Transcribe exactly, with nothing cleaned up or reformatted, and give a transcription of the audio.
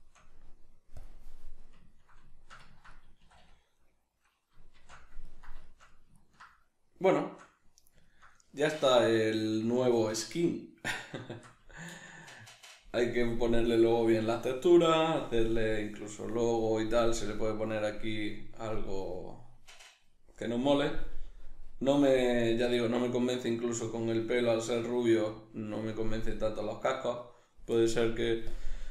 Bueno, ya está el nuevo skin. Hay que ponerle luego bien las texturas, hacerle incluso logo y tal. Se le puede poner aquí algo que nos mole. No me, ya digo, no me convence incluso con el pelo, al ser rubio, no me convence tanto los cascos. Puede ser que